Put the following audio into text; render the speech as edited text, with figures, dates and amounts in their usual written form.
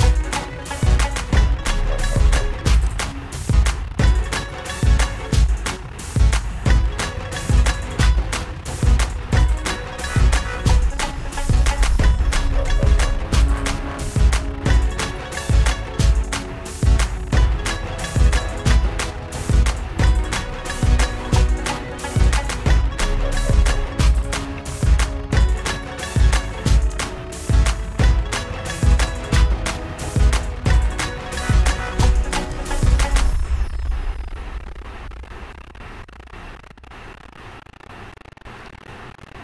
(no speech)